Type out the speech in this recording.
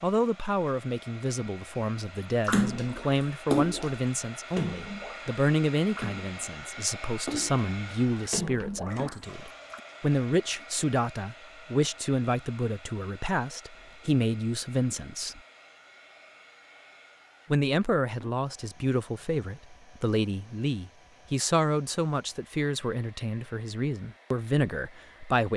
Although the power of making visible the forms of the dead has been claimed for one sort of incense only, the burning of any kind of incense is supposed to summon viewless spirits in multitude. When the rich Sudatta wished to invite the Buddha to a repast, he made use of incense. When the emperor had lost his beautiful favorite, the lady Li, he sorrowed so much that fears were entertained for his reason, or vinegar, by which